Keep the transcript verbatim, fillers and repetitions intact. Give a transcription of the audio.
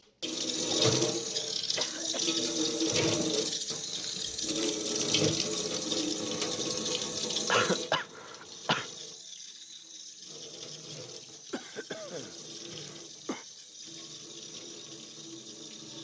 (no speech)